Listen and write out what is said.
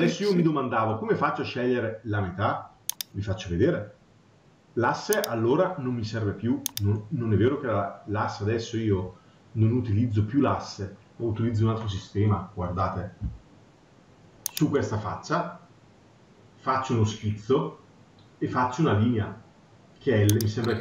Adesso io mi domandavo come faccio a scegliere la metà? Vi faccio vedere. L'asse allora non mi serve più, non è vero che l'asse adesso io non utilizzo più l'asse, o utilizzo un altro sistema. Guardate, su questa faccia faccio uno schizzo e faccio una linea che L mi sembra